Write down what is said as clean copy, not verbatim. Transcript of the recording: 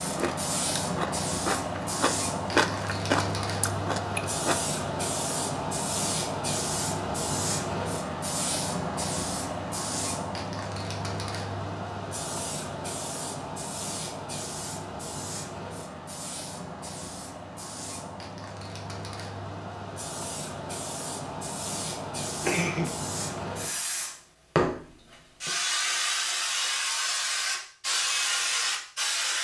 (no speech)